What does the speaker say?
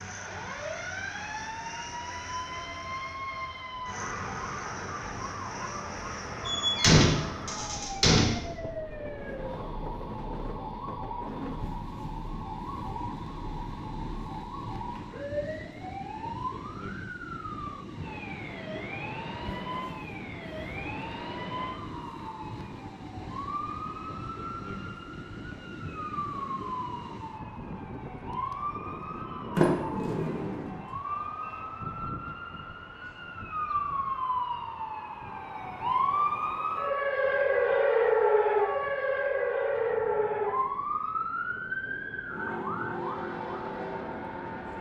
(no speech)